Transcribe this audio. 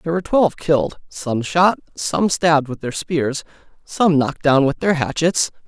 There were 12 killed, some shot, some stabbed with their spears, some knocked down with their hatchets,